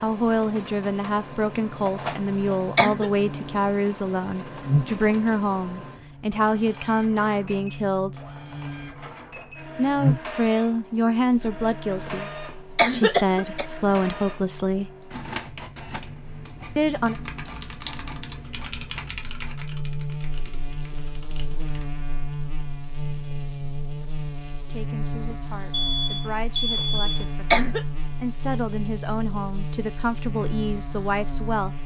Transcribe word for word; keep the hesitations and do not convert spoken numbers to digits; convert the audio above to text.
Alhoil had driven the half-broken colt and the mule all the way to Caruz alone to bring her home, and how he had come nigh being killed. "Now, Freyl, your hands are blood guilty," she said, slow and hopelessly. Did on taken to his heart the bride she had selected for him, and settled in his own home to the comfortable ease the wife's wealth